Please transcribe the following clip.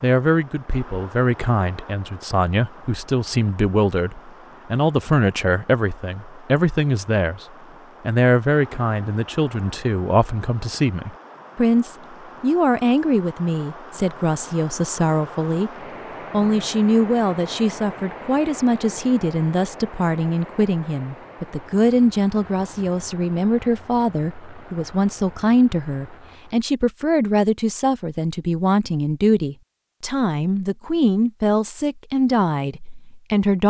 "They are very good people, very kind," answered Sonia, who still seemed bewildered. "And all the furniture, everything is theirs. And they are very kind, and the children, too, often come to see me." "Prince, you are angry with me," said Graciosa sorrowfully. Only she knew well that she suffered quite as much as he did in thus departing and quitting him. But the good and gentle Graciosa remembered her father, who was once so kind to her, and she preferred rather to suffer than to be wanting in duty. The Queen fell sick and died, and her daughter